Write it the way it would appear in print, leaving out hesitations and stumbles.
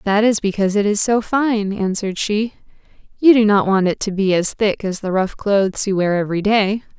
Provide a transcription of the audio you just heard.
"That is because it is so fine," answered she. "You do not want it to be as thick as the rough clothes you wear every day.